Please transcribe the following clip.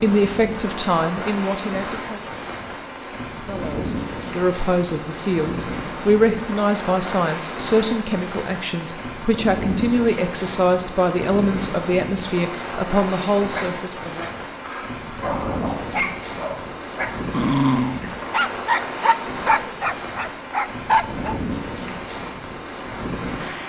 in the effect of time, in what in agriculture follows the repose of the fields, we recognise by science certain chemical actions which are continually exercised by the elements of the atmosphere upon the whole surface of our